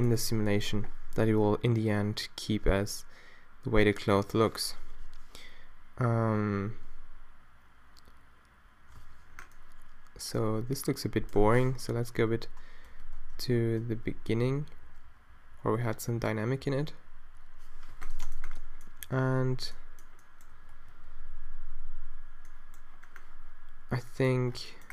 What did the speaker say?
in the simulation that it will in the end keep as the way the cloth looks. So this looks a bit boring, so let's go a bit to the beginning where we had some dynamic in it, and I think